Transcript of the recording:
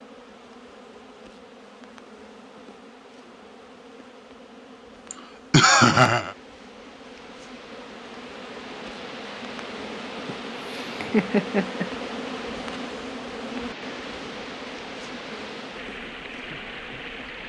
(no speech)